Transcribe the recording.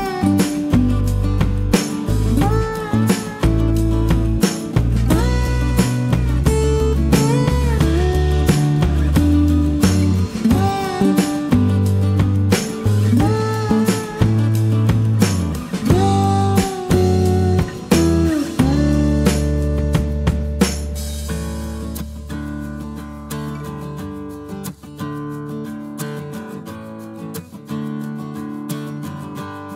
(no speech)